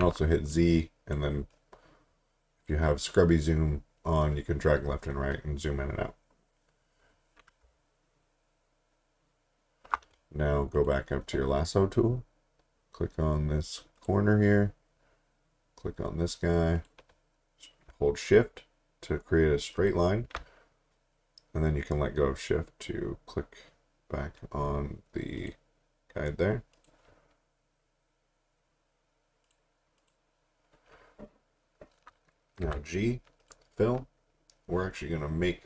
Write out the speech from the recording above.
also hit Z, and then if you have scrubby zoom on, you can drag left and right and zoom in and out. Now go back up to your lasso tool, click on this corner here, click on this guy, hold shift to create a straight line, and then you can let go of shift to click back on the guide there. Now G, fill, we're actually going to make